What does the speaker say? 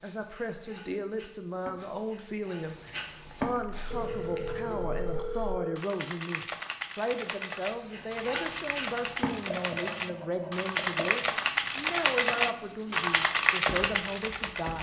as I pressed her dear lips to mine, the old feeling of unconquerable power and authority rose in me. Flated themselves if they had ever shown bursting in on a nation of red men could live. Now was our opportunity to show them how they could die.